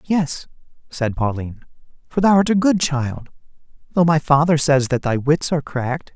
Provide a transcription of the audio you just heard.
"Yes," said Pauline, "for thou art a good child, though my father says that thy wits are cracked,